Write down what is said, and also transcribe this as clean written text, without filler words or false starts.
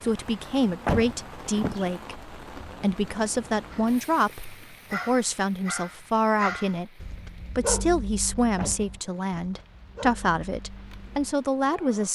so it became a great, deep lake. And because of that one drop, the horse found himself far out in it. But still he swam safe to land, tough out of it, and so the lad was as